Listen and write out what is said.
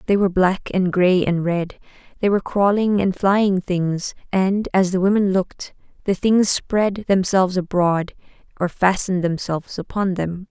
They were black and grey and red. They were crawling and flying things, and, as the women looked, the things spread themselves abroad, or fastened themselves upon them.